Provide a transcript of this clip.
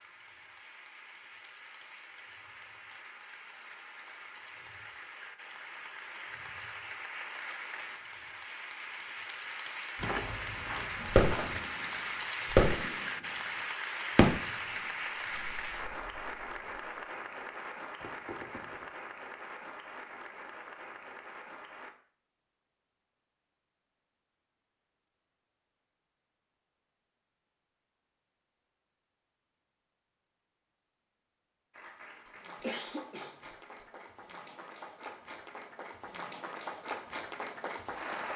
(no speech)